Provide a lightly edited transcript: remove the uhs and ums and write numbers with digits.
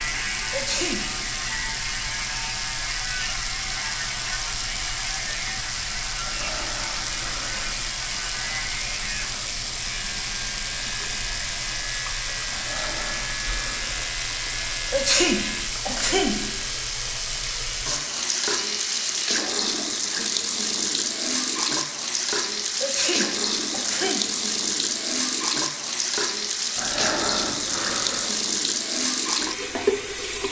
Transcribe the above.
(no speech)